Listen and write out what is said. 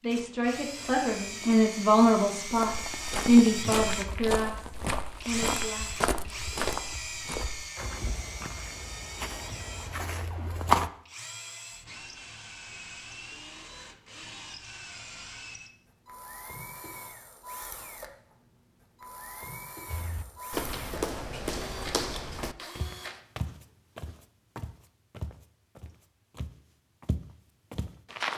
They strike it cleverly in its vulnerable spot, indefallible cuirass, and its laugh.